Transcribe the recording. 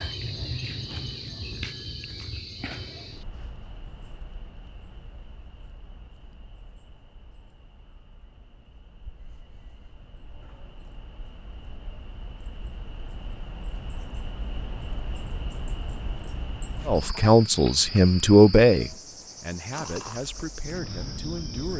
Health counsels him to obey, and habit has prepared him to endure